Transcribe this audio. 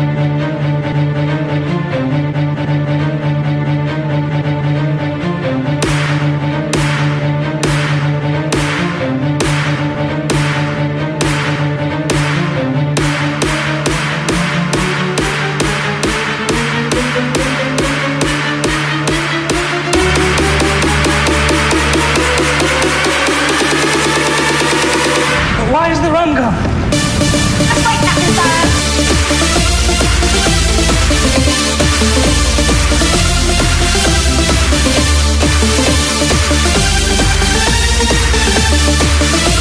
Why is the rum gone? Just like Captain Sparrow.